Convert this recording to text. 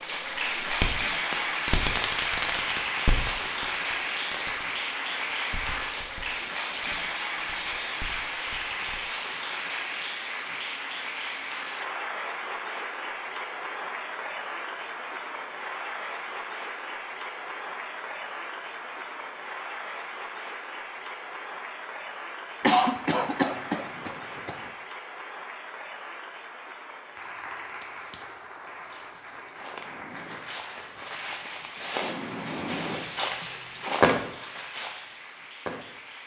(no speech)